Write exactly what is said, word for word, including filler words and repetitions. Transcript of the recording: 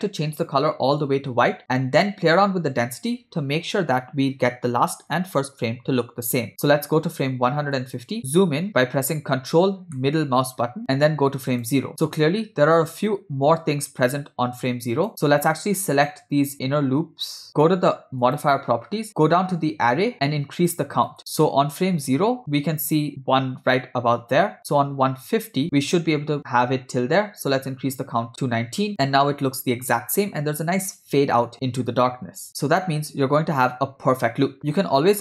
to change the color all the way to white and then play around with the density to make sure that we get the last and first frame to look the same. So let's go to frame one hundred fifty, zoom in by pressing Control middle mouse button and then go to frame zero. So clearly there are a few more things present on frame zero. So let's actually select these inner loops, go to the modifier properties, go down to the array and increase the count. So on frame zero, we can see one right about there. So on one fifty, we should be able to have it till there. So let's increase the count to nineteen and now it looks the exact same and there's a nice fade out into the darkness. So that means you're going to have a perfect loop. You can always